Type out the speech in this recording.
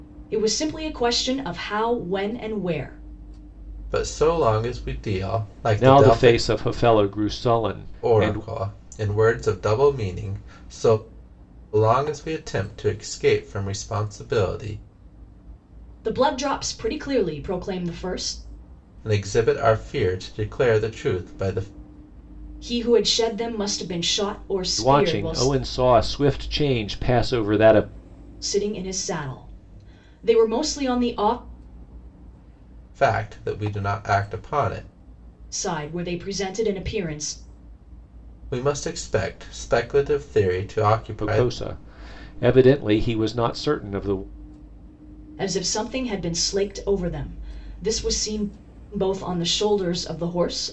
It was simply a question of how, when, and where. But so long as we deal like now the face of Othello grew sullen. Oracle, in words of double meaning, so long as we attempt to escape from responsibility. The blood drops pretty clearly, proclaimed the first. And exhibit our fear to declare the truth by the... He who had shed them must have been shot or speared. Watching, Owen saw a swift change pass over that of... sitting in his saddle. They were mostly on the off... fact that we do not act upon it. Side where they presented an appearance. We must expect speculative theory to occupy... Jocosa. Evidently he was not certain of the... As if something had been slaked over them. This was seen both on the shoulders of the horse